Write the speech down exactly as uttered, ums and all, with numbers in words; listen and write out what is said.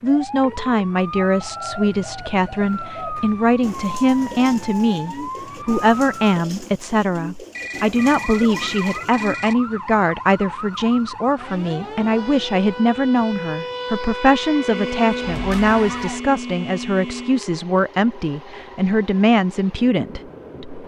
Lose no time, my dearest, sweetest Catherine, in writing to him and to me, whoever am, et cetera. I do not believe she had ever any regard either for James or for me, and I wish I had never known her. Her professions of attachment were now as disgusting as her excuses were empty, and her demands impudent.